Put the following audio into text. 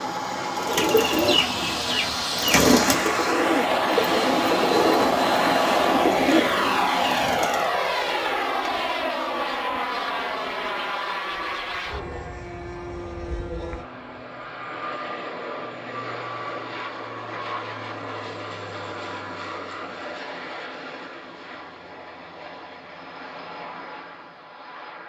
(no speech)